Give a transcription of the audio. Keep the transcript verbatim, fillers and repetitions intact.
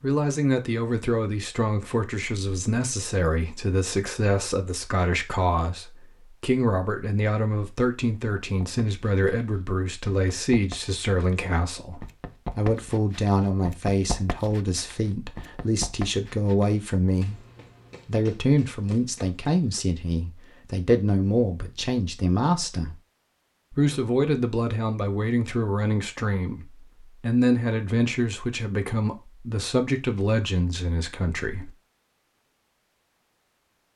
Realizing that the overthrow of these strong fortresses was necessary to the success of the Scottish cause, King Robert in the autumn of thirteen thirteen sent his brother Edward Bruce to lay siege to Stirling Castle. I would fall down on my face and hold his feet, lest he should go away from me. They returned from whence they came, said he. They did no more but change their master. Bruce avoided the bloodhound by wading through a running stream, and then had adventures which have become the subject of legends in his country.